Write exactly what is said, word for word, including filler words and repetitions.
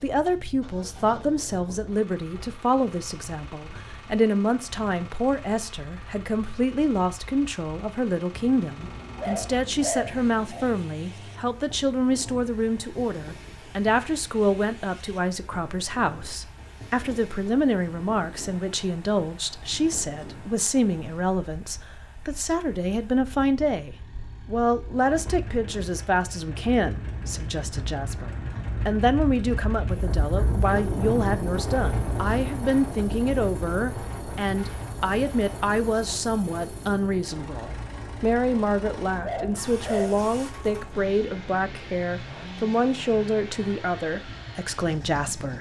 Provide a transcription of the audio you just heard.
The other pupils thought themselves at liberty to follow this example, and in a month's time poor Esther had completely lost control of her little kingdom. Instead, she set her mouth firmly, helped the children restore the room to order, and after school went up to Isaac Cropper's house. After the preliminary remarks in which he indulged, she said, with seeming irrelevance, that Saturday had been a fine day. "Well, let us take pictures as fast as we can," suggested Jasper. "And then when we do come up with Adela, why, you'll have yours done." "I have been thinking it over, and I admit I was somewhat unreasonable." Mary Margaret laughed and switched her long, thick braid of black hair from one shoulder to the other. Exclaimed Jasper.